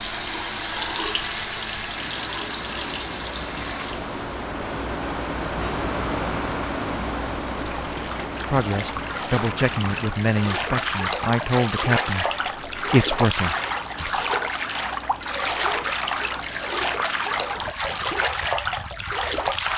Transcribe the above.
Progress. Double-checking it with many inspections, I told the captain, "It's working."